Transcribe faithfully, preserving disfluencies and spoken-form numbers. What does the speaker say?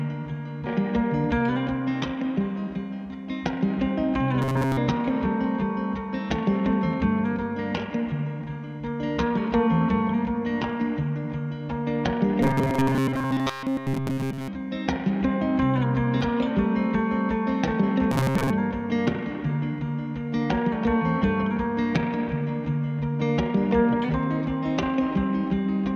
(no speech)